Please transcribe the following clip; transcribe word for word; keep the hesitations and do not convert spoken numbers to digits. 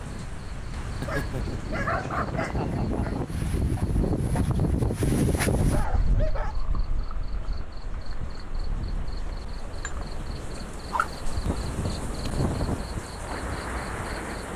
(no speech)